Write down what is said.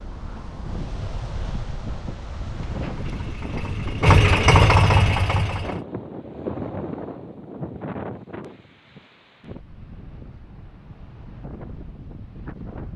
(no speech)